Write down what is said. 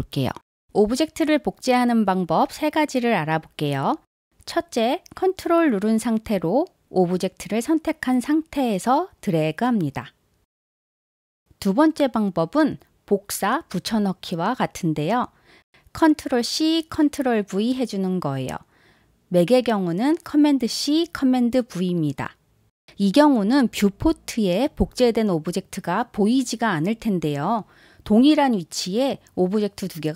볼게요. 오브젝트를 복제하는 방법 3가지를 알아볼게요. 첫째, 컨트롤 누른 상태로 오브젝트를 선택한 상태에서 드래그합니다. 두 번째 방법은 복사, 붙여넣기와 같은데요. 컨트롤 C, 컨트롤 V 해주는 거예요. 맥의 경우는 커맨드 C, 커맨드 V입니다. 이 경우는 뷰포트에 복제된 오브젝트가 보이지가 않을 텐데요. 동일한 위치에 오브젝트 2개가